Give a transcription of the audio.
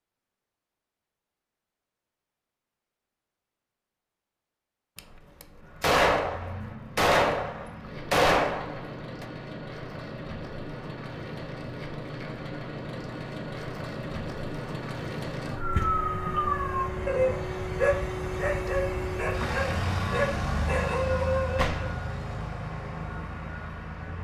(no speech)